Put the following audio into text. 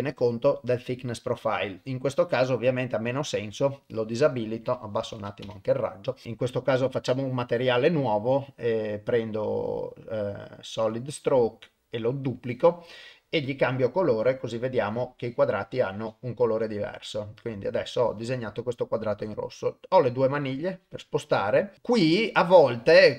conto del thickness profile. In questo caso ovviamente ha meno senso, lo disabilito, abbasso un attimo anche il raggio. In questo caso facciamo un materiale nuovo, prendo solid stroke e lo duplico e gli cambio colore, così vediamo che i quadrati hanno un colore diverso. Quindi adesso ho disegnato questo quadrato in rosso, ho le due maniglie per spostare. Qui a volte